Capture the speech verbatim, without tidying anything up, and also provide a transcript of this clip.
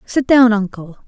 Sit down, uncle.